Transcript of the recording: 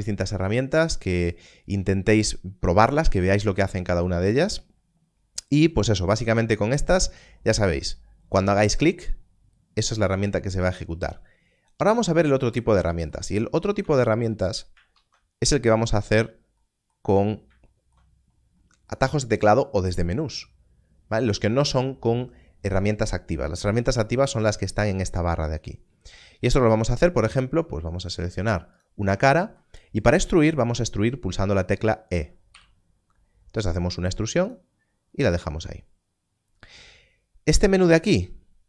distintas herramientas, que intentéis probarlas, que veáis lo que hacen cada una de ellas. Y pues eso, básicamente con estas, ya sabéis, cuando hagáis clic, eso es la herramienta que se va a ejecutar. Ahora vamos a ver el otro tipo de herramientas. Y el otro tipo de herramientas es el que vamos a hacer con atajos de teclado o desde menús, ¿vale? Los que no son con herramientas activas. Las herramientas activas son las que están en esta barra de aquí. Y esto lo vamos a hacer, por ejemplo, pues vamos a seleccionar una cara y para extruir vamos a extruir pulsando la tecla E. Entonces hacemos una extrusión y la dejamos ahí. Este menú de aquí,